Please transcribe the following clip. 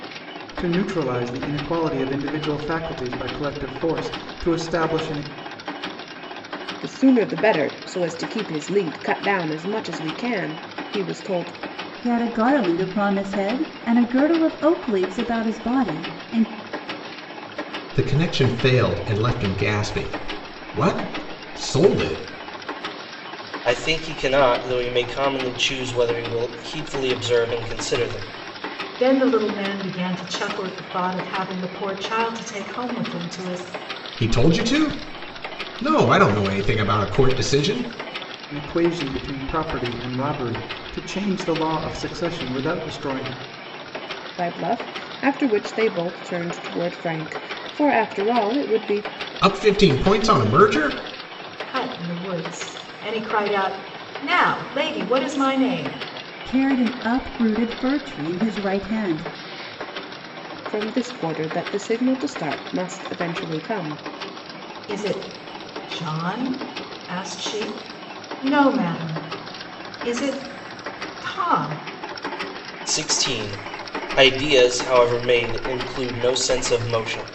To neutralize the inequality of individual faculties by collective force, to establish an... The sooner the better, so as to keep his lead cut down as much as we can, he was told. He had a garland upon his head, and a girdle of oak leaves about his body, and... The connection failed and left him gasping. What? Sold it? I think he cannot, though he may commonly choose whether he will heedfully observe and consider them. Then the little man began to chuckle at the thought of having the poor child to take home with him to his... He told you to? No, I don't know anything about a court decision. An equation between property and robbery, to change the law of succession without destroying it. By Bluff, after which they both turned toward Frank, for after all it would be... Up 15 points on a merger? Cut in the woods, and he cried out, "Now, lady, what is my name?" Carried an uprooted fir tree in his right hand. From this quarter that the signal to start must eventually come. "Is it John?" asked she. "No, madam." "Is it Tom?" 16. Ideas, however made, include no sense of motion.